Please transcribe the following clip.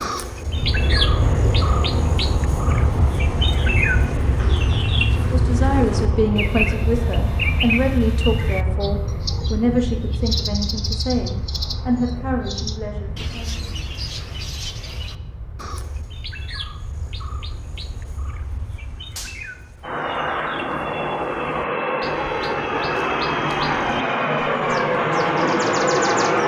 Was desirous of being acquainted with her, and readily took, therefore, whenever she could think of anything to say, and had courage and leisure to say.